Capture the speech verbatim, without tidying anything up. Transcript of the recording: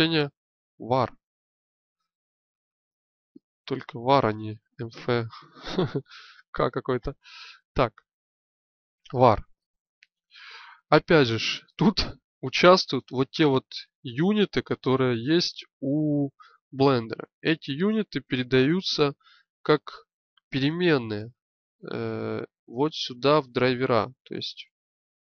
var. Только var, а не mf. К какой-то. Так. Var. Опять же, тут участвуют вот те вот юниты, которые есть у Blender. Эти юниты передаются как переменные э, вот сюда в драйвера. То есть